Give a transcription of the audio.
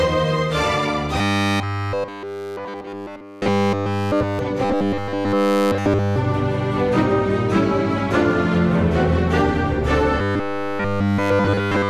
(no speech)